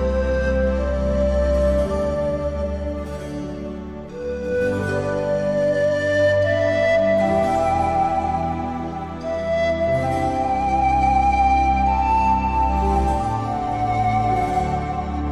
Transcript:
(no speech)